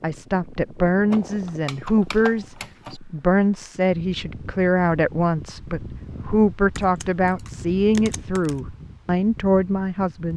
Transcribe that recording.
I stopped at Burns's and Hooper's. Burns said he should clear out at once, but Hooper talked about seeing it through. I toward my husband.